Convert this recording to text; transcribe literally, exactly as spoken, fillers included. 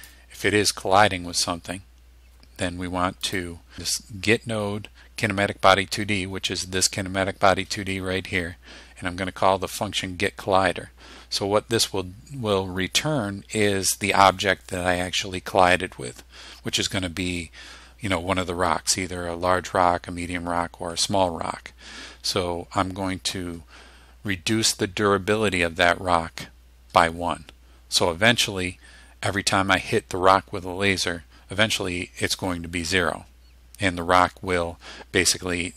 if it is colliding with something, then we want to just get node kinematic body two D, which is this kinematic body two D right here, and I'm going to call the function get collider. So what this will will return is the object that I actually collided with, which is going to be, you know, one of the rocks, either a large rock, a medium rock, or a small rock. So I'm going to reduce the durability of that rock by one. So eventually, every time I hit the rock with a laser, eventually it's going to be zero, and the rock will basically